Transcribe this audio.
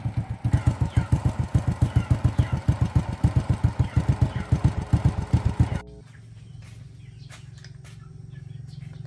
(no speech)